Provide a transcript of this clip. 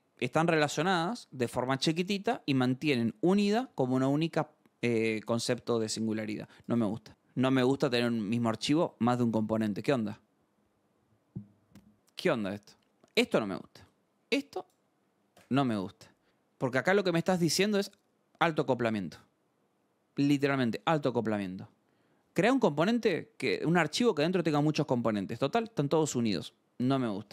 están relacionadas de forma chiquitita y mantienen unida como una única concepto de singularidad. No me gusta. No me gusta tener un mismo archivo, más de un componente. ¿Qué onda? ¿Qué onda esto? Esto no me gusta. Esto no me gusta. Porque acá lo que me estás diciendo es alto acoplamiento. Literalmente, alto acoplamiento. Crea un componente, un archivo que dentro tenga muchos componentes. Total, están todos unidos. No me gusta.